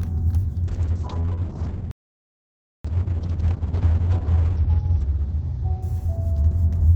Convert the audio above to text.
(no speech)